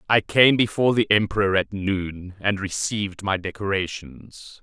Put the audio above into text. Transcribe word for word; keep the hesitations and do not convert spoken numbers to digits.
I came before the Emperor at noon and received my decorations.